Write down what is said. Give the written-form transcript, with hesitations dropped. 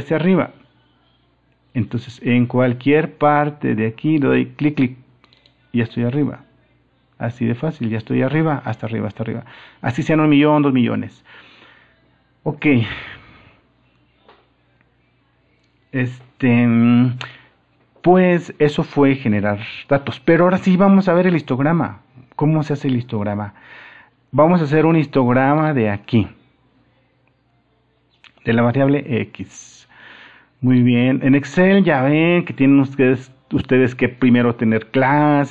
hacia arriba. Entonces en cualquier parte de aquí doy clic, clic, y ya estoy arriba. Así de fácil, ya estoy arriba, hasta arriba, hasta arriba. Así sean 1 millón, 2 millones. Ok. Pues eso fue generar datos. Pero ahora sí vamos a ver el histograma. ¿Cómo se hace el histograma? Vamos a hacer un histograma de aquí, de la variable X. Muy bien. En Excel ya ven que tienen ustedes que primero tener clase.